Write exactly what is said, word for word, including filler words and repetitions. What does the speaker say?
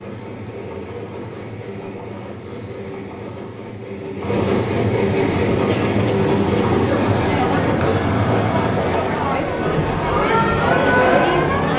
(no speech)